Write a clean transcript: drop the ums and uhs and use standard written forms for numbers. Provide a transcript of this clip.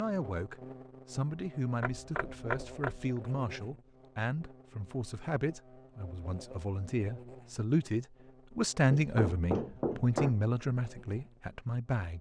When I awoke, somebody whom I mistook at first for a field marshal, and, from force of habit, I was once a volunteer, saluted, was standing over me, pointing melodramatically at my bag.